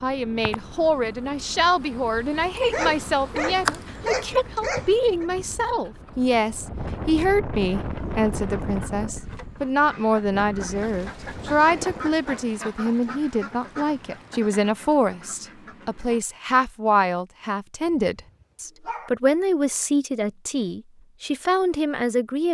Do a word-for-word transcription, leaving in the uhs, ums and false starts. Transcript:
I am made horrid, and I shall be horrid, and I hate myself, and yet I can't help being myself. Yes, he hurt me, answered the princess, but not more than I deserved, for I took liberties with him, and he did not like it. She was in a forest, a place half wild, half tended. But when they were seated at tea, she found him as agreeable